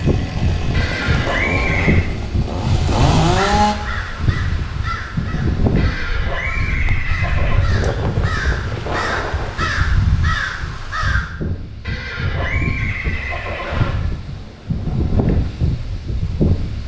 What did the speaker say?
(no speech)